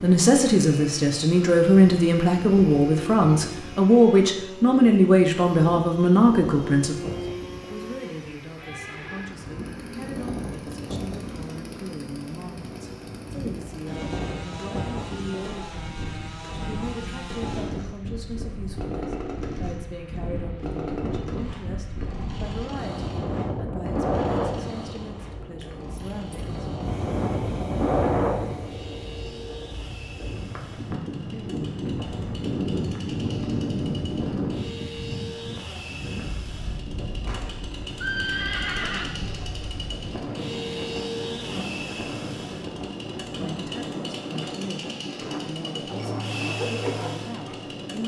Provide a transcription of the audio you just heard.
The necessities of this destiny drove her into the implacable war with France, a war which, nominally waged on behalf of monarchical principles, was really the darkest unconsciously carried on by the position of power and good in the markets. So you see, we made attractive by the consciousness of usefulness, by its being carried on with intelligent interest, by variety, and by its exercised against pleasurable surroundings.